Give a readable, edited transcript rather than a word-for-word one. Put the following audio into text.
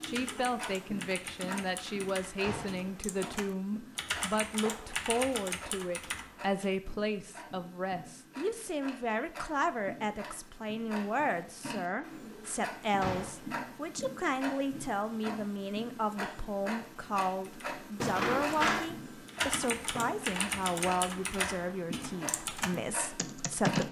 She felt a conviction that she was hastening to the tomb, but looked forward to it as a place of rest. You seem very clever at explaining words, sir, said Alice. Would you kindly tell me the meaning of the poem called Jabberwocky? It's surprising how well you preserve your teeth, miss, said the